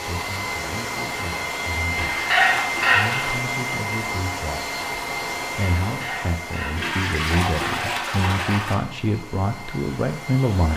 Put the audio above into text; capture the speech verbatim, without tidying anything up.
And how thankful she would be that whom she thought she had brought to a right frame of mind